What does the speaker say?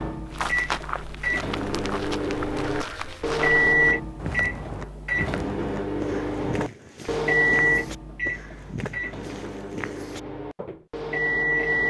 (no speech)